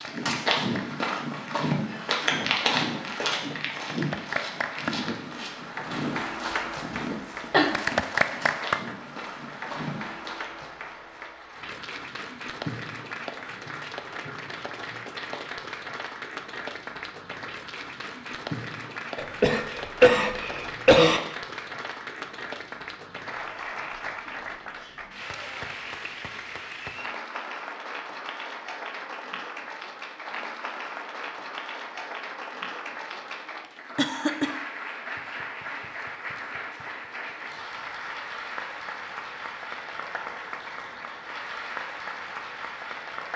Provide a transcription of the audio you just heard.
(no speech)